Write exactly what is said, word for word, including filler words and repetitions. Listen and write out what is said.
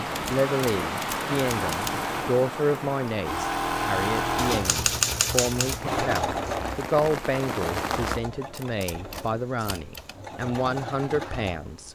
Leverly Pienga, daughter of my niece, Harriet Pienga, formerly Patel. The gold bangle presented to me by the Rani, and one hundred pounds